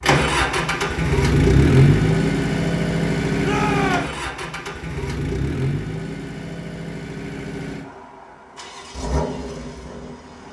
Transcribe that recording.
(no speech)